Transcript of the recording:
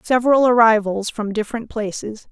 several arrivals from different places,